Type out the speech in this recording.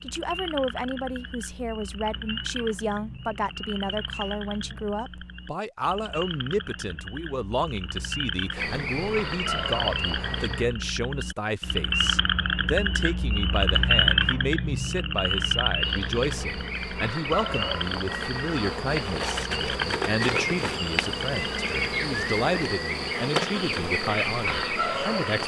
Did you ever know of anybody whose hair was red when she was young, but got to be another color when she grew up? By Allah omnipotent, we were longing to see thee, and glory be to God who hath again shown us thy face. Then taking me by the hand, he made me sit by his side, rejoicing, and he welcomed me with familiar kindness, and entreated me as a friend. He was delighted in me, and entreated me with high honor, and an